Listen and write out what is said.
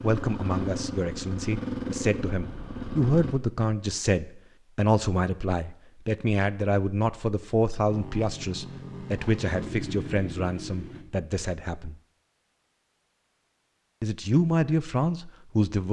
"Welcome among us, Your Excellency," I said to him. "You heard what the Khan just said, and also my reply. Let me add that I would not for the 4,000 piastres at which I had fixed your friend's ransom that this had happened." "Is it you, my dear Franz, whose